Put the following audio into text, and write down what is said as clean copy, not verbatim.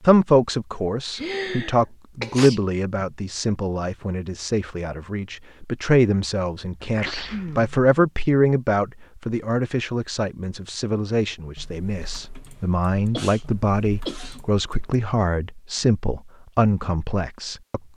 Some folks, of course, who talk glibly about the simple life when it is safely out of reach, betray themselves in camp by forever peering about for the artificial excitements of civilization which they miss. The mind, like the body, grows quickly hard, simple, uncomplex.